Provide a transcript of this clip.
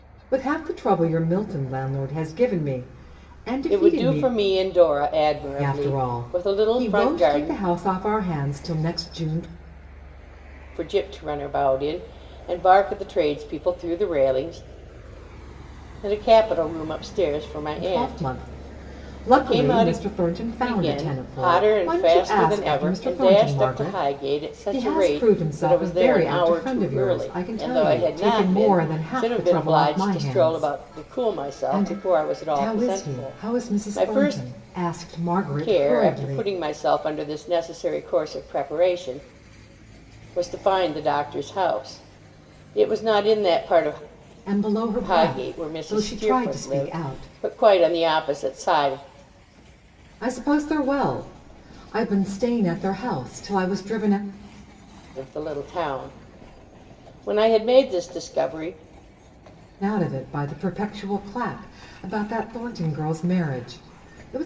with half the trouble your Milton landlord has given me, and defeated me. It would do for me and Dora admirably. After all, with a little front garden. He won't take the house off our hands till next June. For Jip to run about in, and bark at the tradespeople through the railings, and a capital room upstairs for my aunt. Luckily, Mr. Thornton found a tenant for it. Hotter and faster than ever, and dashed up to Highgate at such a rate that I was there an hour too early, and though I had not been, should have been obliged to stroll about to cool myself before I was at all presentable. How is Mrs. Thornton? My first asked Margaret care, after putting myself under this necessary course of preparation, was to find the doctor's house. It was not in that part of Highgate where Mrs. Steerforth lived, but quite on the opposite side. I suppose they're well. I've been staying at their house till I was driven out of the little town. When I had made this discovery, out of it by the perpetual clack about that Thornton girl's marriage,